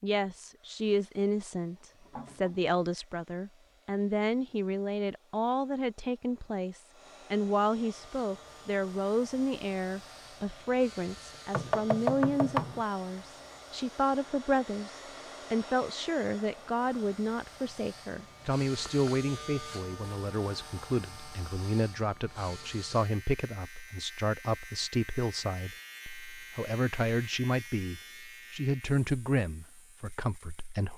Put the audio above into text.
"Yes, she is innocent," said the eldest brother, and then he related all that had taken place, and while he spoke there rose in the air a fragrance as from millions of flowers. She thought of her brothers, and felt sure that God would not forsake her. Tommy was still waiting faithfully when the letter was concluded, and when Lena dropped it out, she saw him pick it up and start up the steep hillside. However tired she might be, she had turned to Grim for comfort and hope.